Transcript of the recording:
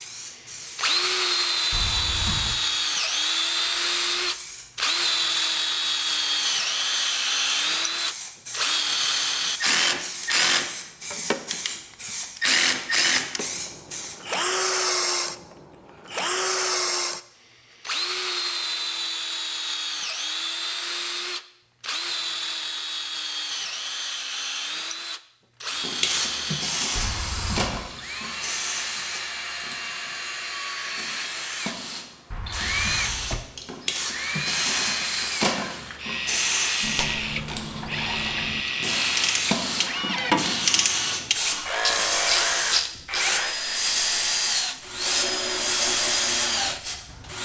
(no speech)